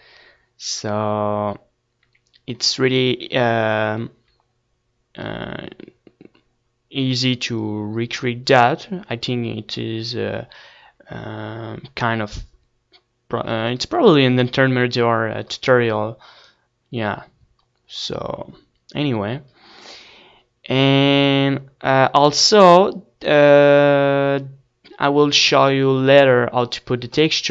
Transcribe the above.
So it's really easy to recreate that. I think it is kind of it's probably an intermediate tutorial, yeah. So anyway, and also I will show you later how to put the texture